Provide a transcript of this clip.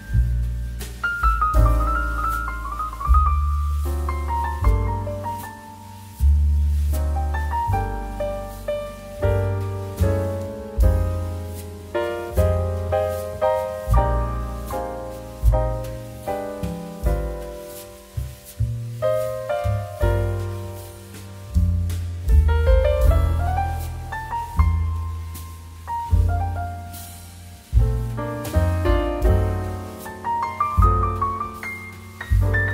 (no speech)